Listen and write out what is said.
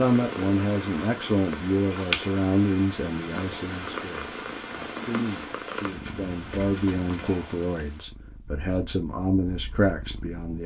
summit, one has an excellent view of our surroundings and the Iceland Strait. She extended far beyond Cape Royds, but had some ominous cracks beyond the